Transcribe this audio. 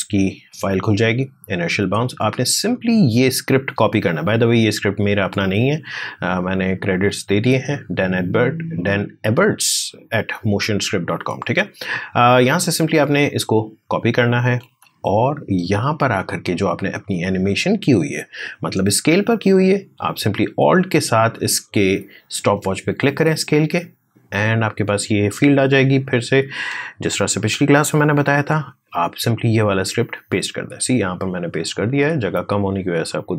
की फ़ाइल खुल जाएगी इनर्शियल बाउंस। आपने सिंपली ये स्क्रिप्ट कॉपी करना। बाय द वे ये स्क्रिप्ट मेरा अपना नहीं है, मैंने क्रेडिट्स दे दिए हैं डैन eberts@motionscript.com, ठीक है। यहाँ से सिंपली आपने इसको कॉपी करना है और यहाँ पर आकर के जो आपने अपनी एनिमेशन की हुई है, मतलब स्केल पर की हुई है, आप सिंपली ऑल्ट के साथ इसके स्टॉप वॉच पे क्लिक करें स्केल के, एंड आपके पास ये फील्ड आ जाएगी। फिर से जिस तरह से पिछली क्लास में मैंने बताया था, आप सिंपली ये वाला स्क्रिप्ट पेस्ट कर दें। सी यहाँ पर मैंने पेस्ट कर दिया है, जगह कम होने की वजह से आपको